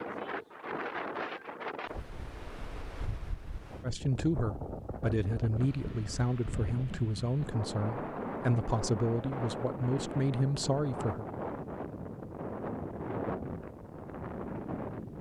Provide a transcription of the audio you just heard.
Question to her, but it had immediately sounded for him to his own concern, and the possibility was what most made him sorry for her.